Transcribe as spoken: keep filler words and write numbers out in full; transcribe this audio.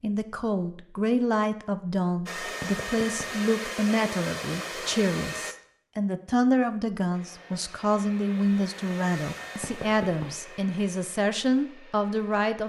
In the cold, grey light of dawn, the place looked unutterably cheerless, and the thunder of the guns was causing the windows to rattle. See Adams in his assertion of the right of